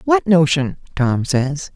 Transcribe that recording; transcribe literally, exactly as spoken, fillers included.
What notion? Tom says.